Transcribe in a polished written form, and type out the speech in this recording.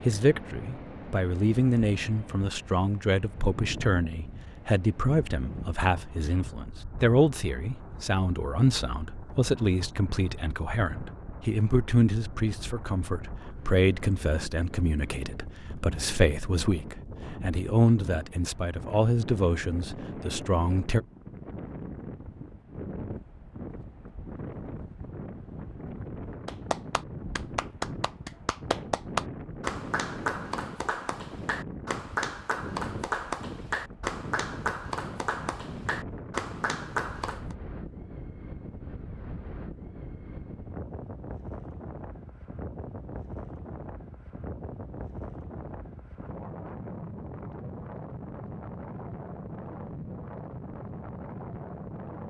His victory, by relieving the nation from the strong dread of popish tyranny, had deprived him of half his influence. Their old theory, sound or unsound, was at least complete and coherent. He importuned his priests for comfort, prayed, confessed, and communicated, but his faith was weak, and he owned that, in spite of all his devotions, the strong